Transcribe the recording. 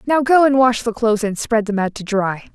Now go and wash the clothes and spread them out to dry.